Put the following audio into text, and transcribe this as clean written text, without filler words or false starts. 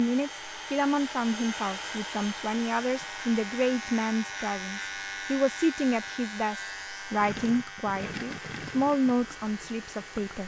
minutes, Philemon found himself, with some 20 others, in the great man's presence. He was sitting at his desk, writing, quietly, small notes on slips of paper.